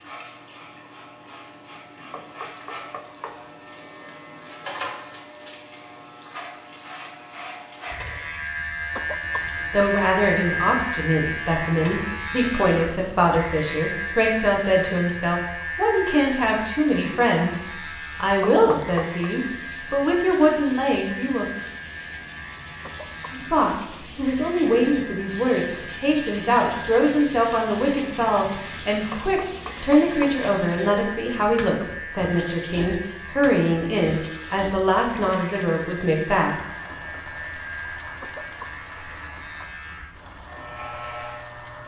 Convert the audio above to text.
Though rather an obstinate specimen, he pointed to Father Fisher. Raikesdale said to himself, "One can't have too many friends." "I will," says he, "but with your wooden legs you will—" Fox, who was only waiting for these words, hastens out, throws himself on the wicked fowl, and quick, turn the creature over and let us see how he looks, said Mr. King, hurrying in as the last knot of the rope was made fast.